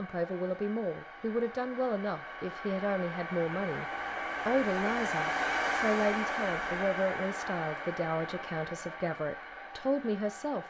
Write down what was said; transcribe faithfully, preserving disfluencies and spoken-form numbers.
over Willoughby Moor, who would have done well enough if he had only had more money. Old Eliza, so Lady Tarrant irreverently styled the Dowager Countess of Gaverick, told me herself